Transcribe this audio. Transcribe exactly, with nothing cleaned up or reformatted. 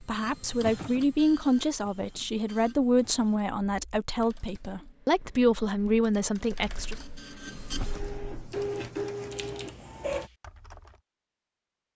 Perhaps without really being conscious of it, she had read the word somewhere on that outheld paper. I like to be awful hungry when there's something extra.